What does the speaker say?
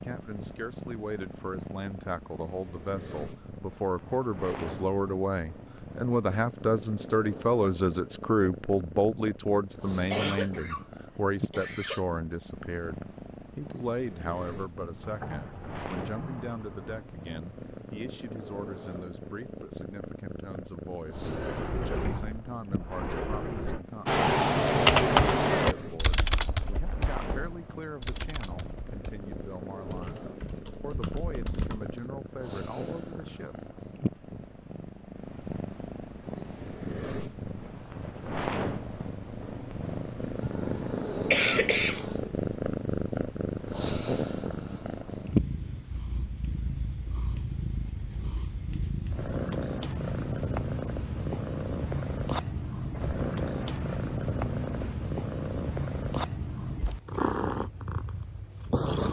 captain scarcely waited for his land tackle to hold the vessel before a quarter-boat was lowered away, and with a half-dozen sturdy fellows as its crew pulled boldly towards the main landing, where he stepped ashore and disappeared. He delayed, however, but a second. When jumping down to the deck again, he issued his orders in those brief but significant tones of voice, which at the same time imparts promptness and continuity. "We hadn't got fairly clear of the channel," continued Bill Marline, "before the boy had become a general favorite all over the ship.